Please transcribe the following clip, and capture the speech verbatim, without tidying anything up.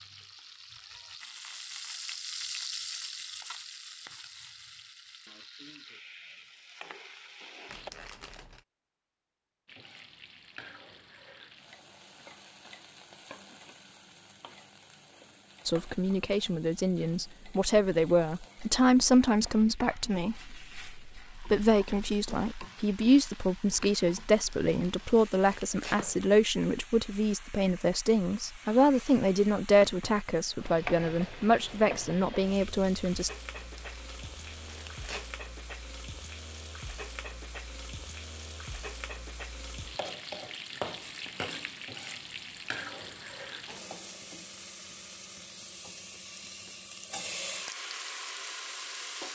Sort of communication with those Indians, whatever they were. The time sometimes comes back to me, but very confused-like. He abused the poor mosquitoes desperately and deplored the lack of some acid lotion which would have eased the pain of their stings. I rather think they did not dare to attack us, replied Glenarvan, much vexed at not being able to enter into